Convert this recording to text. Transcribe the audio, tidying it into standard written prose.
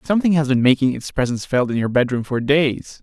Something has been making its presence felt in your bedroom for days.